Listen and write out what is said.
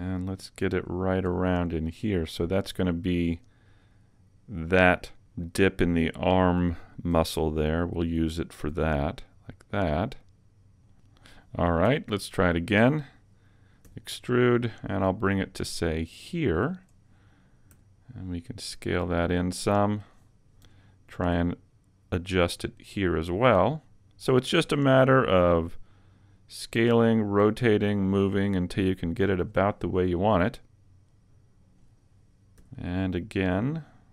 And let's get it right around in here. So that's going to be that dip in the arm muscle there. We'll use it for that, like that. All right, let's try it again. Extrude, and I'll bring it to, say, here. And we can scale that in some. Try and adjust it here as well. So it's just a matter of scaling, rotating, moving until you can get it about the way you want it. And again,